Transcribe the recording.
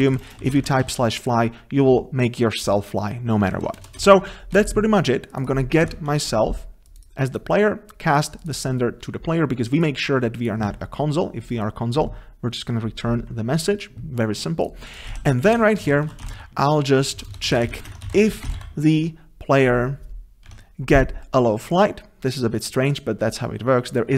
If you type /fly, you will make yourself fly no matter what. So that's pretty much it. I'm gonna get myself as the player, cast the sender to the player, because we make sure that we are not a console. If we are a console, we're just going to return the message. Very simple. And then right here, I'll just check if the player get allow flight. This is a bit strange, but that's how it works. There is